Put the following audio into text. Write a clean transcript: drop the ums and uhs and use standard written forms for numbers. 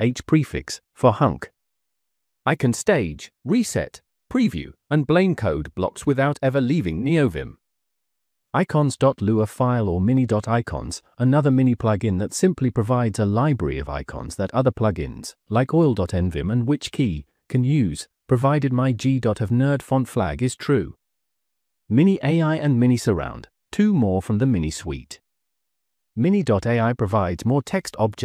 H prefix for hunk. I can stage, reset, preview, and blame code blocks without ever leaving NeoVim. Icons.lua file or mini.icons, another mini plugin that simply provides a library of icons that other plugins, like oil.nvim and WitchKey, can use, provided my g.of_nerd font flag is true. Mini AI and Mini Surround, two more from the Mini suite. Mini.ai provides more text objects